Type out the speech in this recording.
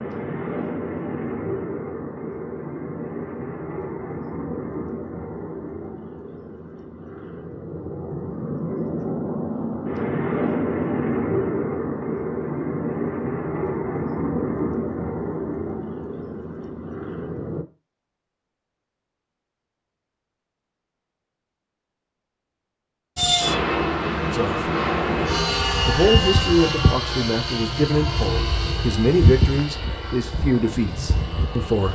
The whole history of the Foxtrot Master was given in full, his many victories, his few defeats. For